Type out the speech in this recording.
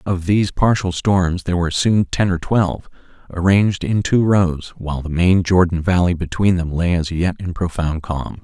Of these partial storms there were soon 10 or 12, arranged in 2 rows, while the main Jordan Valley between them lay as yet in profound calm.